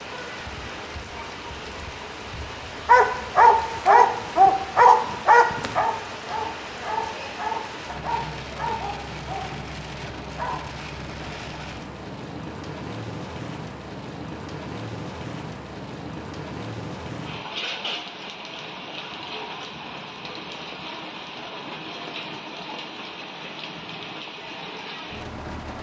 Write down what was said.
(no speech)